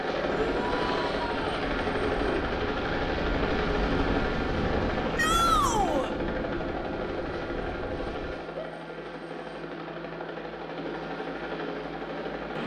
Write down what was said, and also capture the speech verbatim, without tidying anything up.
(no speech)